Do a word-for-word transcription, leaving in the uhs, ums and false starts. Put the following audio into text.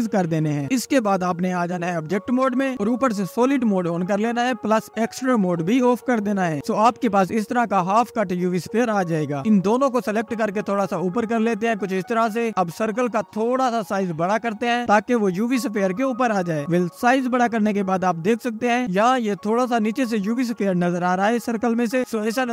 कर देने हैं। इसके बाद आपने आ जाना है ऑब्जेक्ट मोड में और ऊपर से सॉलिड मोड ऑन कर लेना है, प्लस एक्सट्रूड मोड भी ऑफ कर देना है। तो आपके पास इस तरह का हाफ कट यूवी स्फीयर आ जाएगा। इन दोनों को सेलेक्ट करके थोड़ा सा ऊपर कर लेते हैं कुछ इस तरह से। अब सर्कल का थोड़ा सा साइज बड़ा करते हैं ताकि वो यूवी स्फीयर के ऊपर आ जाए। वेल साइज बड़ा करने के बाद आप देख सकते हैं यहाँ ये थोड़ा सा नीचे से यूवी स्फीयर नजर आ रहा है सर्कल में से। सो ऐसा